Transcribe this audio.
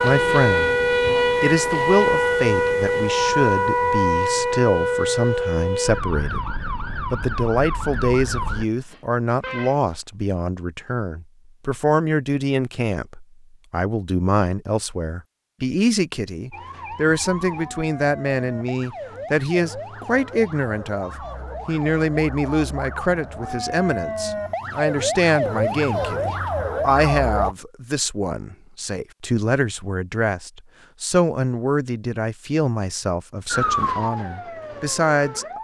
My friend, it is the will of fate that we should be still for some time separated, but the delightful days of youth are not lost beyond return. Perform your duty in camp. I will do mine elsewhere. Be easy, Kitty. There is something between that man and me that he is quite ignorant of. He nearly made me lose my credit with His Eminence. I understand my game, Kitty. I have this one safe. 2 letters were addressed. So unworthy did I feel myself of such an honor. Besides,